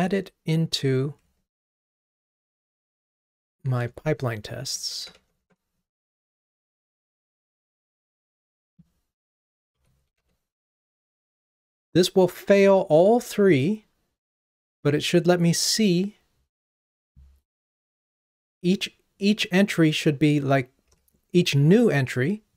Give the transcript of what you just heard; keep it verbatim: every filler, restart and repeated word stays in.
add it into my pipeline tests. This will fail all three, but it should let me see each each entry should be like each new entry